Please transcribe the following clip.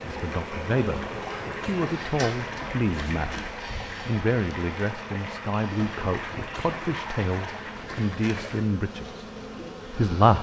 For Dr. Weber, he was a tall, lean man, invariably dressed in a sky-blue coat with codfish tails and deerskin breeches. His laugh